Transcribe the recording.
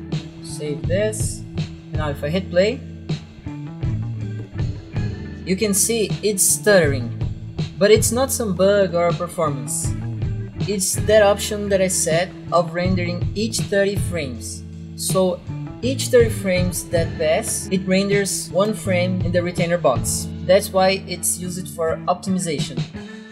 Save this. Now if I hit play, you can see it's stuttering, but it's not some bug or performance. It's that option that I set of rendering each 30 frames. So each 30 frames that pass, it renders one frame in the retainer box. That's why it's used for optimization.